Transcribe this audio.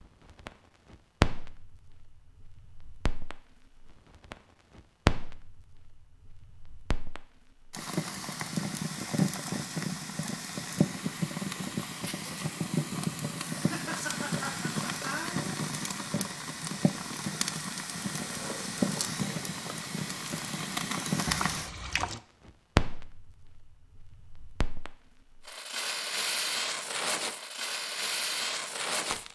(no speech)